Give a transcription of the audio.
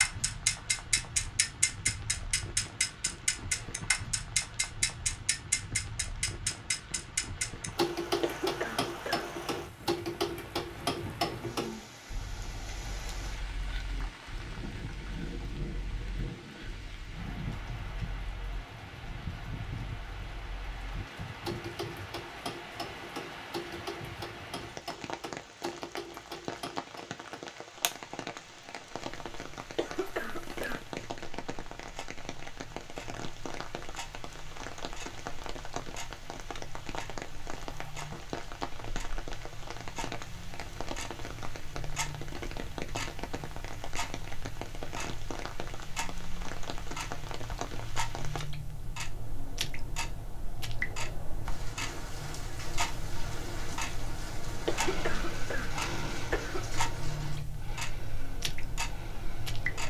(no speech)